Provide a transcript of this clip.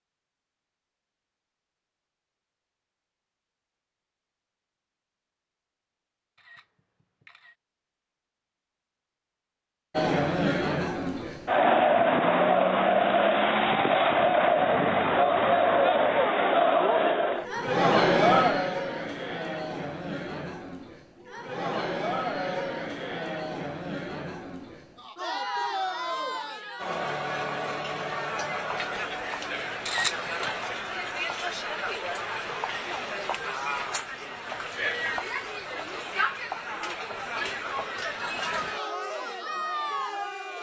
(no speech)